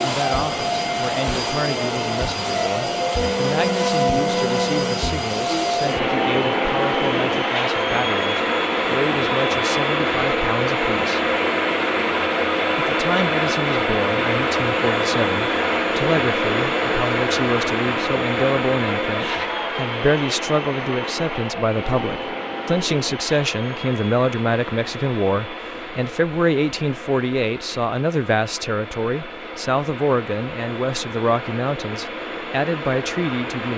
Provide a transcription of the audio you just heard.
In that office were Andrew Carnegie and the messenger boy. The magnets in use to receive the signals sent with the aid of powerful nitric acid batteries weighed as much as 75 pounds apiece. At the time Edison was born, in 1847, telegraphy, upon which he was to leave so indelible an imprint, had barely struggled into acceptance by the public. Clinching succession came the melodramatic Mexican War, and February 1848 saw another vast territory, south of Oregon and west of the Rocky Mountains, added by treaty to the